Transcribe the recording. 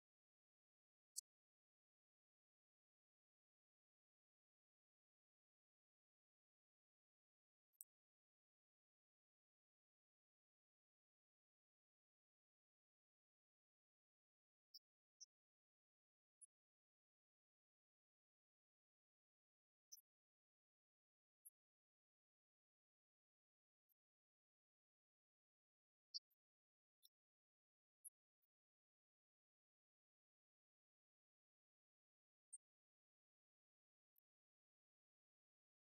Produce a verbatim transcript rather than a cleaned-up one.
(no speech)